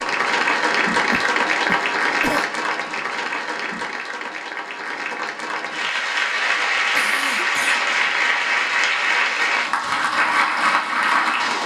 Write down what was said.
(no speech)